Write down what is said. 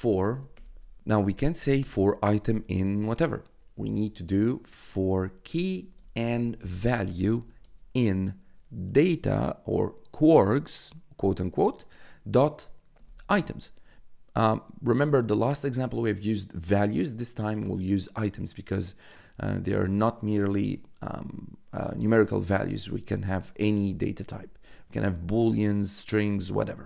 for, now we can say for item in whatever. We need to do for key and value in data or quarks, quote unquote, dot items. Remember the last example we've used values. This time we'll use items because they are not merely numerical values. We can have any data type. We can have booleans, strings, whatever.